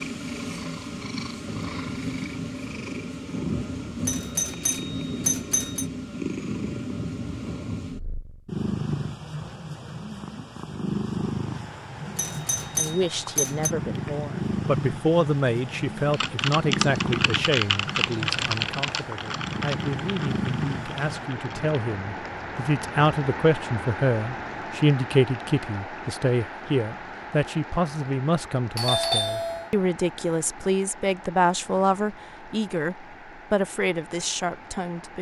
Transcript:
Wished he had never been born. But before the maid she felt, if not exactly ashamed, at least uncomfortable. I had been really indeed to ask you to tell him that it's out of the question for her, she indicated Kitty, to stay here, that she positively must come to Moscow. You're ridiculous, please, begged the bashful lover, eager, but afraid of this sharp-tongued